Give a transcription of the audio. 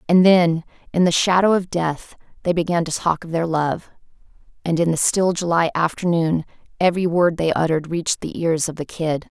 And then, in the shadow of death, they began to talk of their love. And in the still July afternoon, every word they uttered reached the ears of the kid.